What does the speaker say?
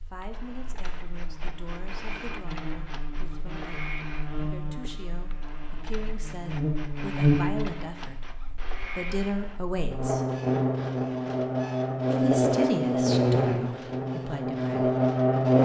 5 minutes afterwards, the doors of the drawing room were thrown open, and Bertuccio, appearing, said, with a violent effort, "The dinner awaits." "Fastidious," she replied to Violet.